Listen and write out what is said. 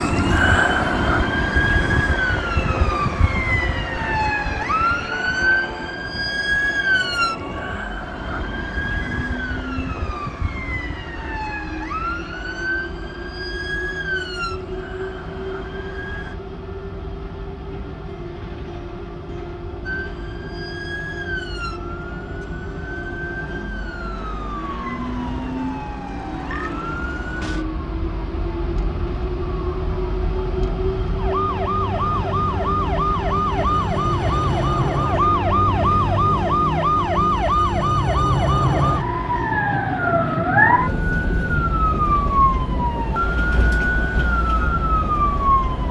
(no speech)